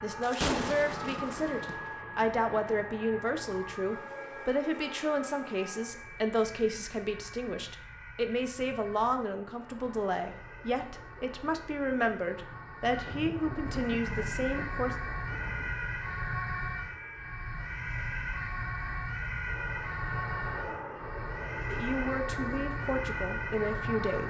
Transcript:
This notion deserves to be considered. I doubt whether it be universally true, but if it be true in some cases, and those cases can be distinguished, it may save a long and uncomfortable delay. Yet it must be remembered that he who continues the same course you were to leave Portugal in a few days.